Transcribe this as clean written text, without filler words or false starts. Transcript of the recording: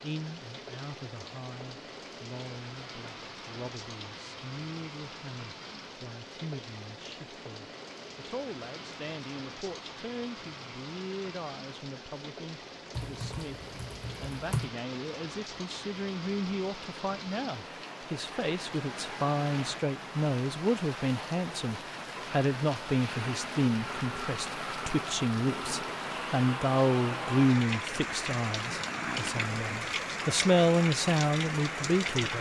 In and out of the high, long, black robbery, smoothly hammered, fly timidly and shiftily. The tall lad standing in the porch turned his weird eyes from the publican to the smith and back again as if considering whom he ought to fight now. His face, with its fine straight nose, would have been handsome had it not been for his thin, compressed, twitching lips and dull, gloomy, fixed eyes. The smell and the sound that meet the beekeeper